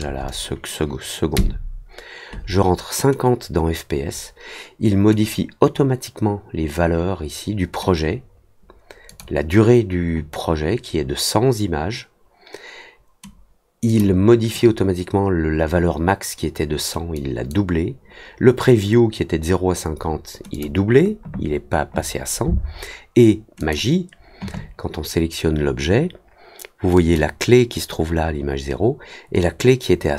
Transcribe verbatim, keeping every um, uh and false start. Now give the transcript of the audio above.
à la seconde. Je rentre cinquante dans F P S, il modifie automatiquement les valeurs ici du projet, la durée du projet qui est de cent images, il modifie automatiquement le, la valeur max qui était de cent, il l'a doublé, le preview qui était de zéro à cinquante, il est doublé, il n'est pas passé à cent, et magie, quand on sélectionne l'objet, vous voyez la clé qui se trouve là à l'image zéro, et la clé qui était à